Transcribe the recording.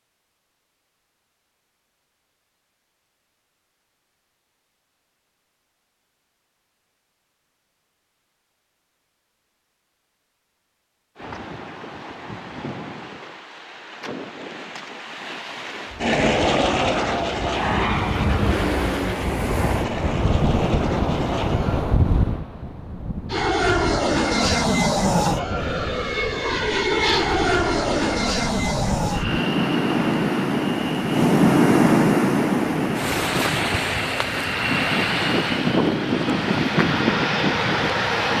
(no speech)